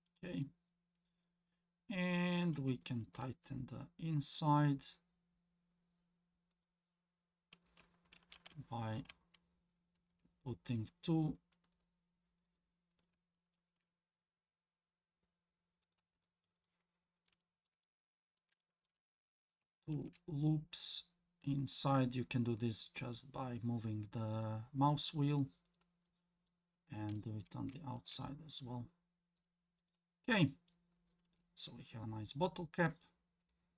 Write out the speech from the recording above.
Okay. And we can tighten the inside by putting 2 loops inside. You can do this just by moving the mouse wheel and do it on the outside as well. Okay, so we have a nice bottle cap.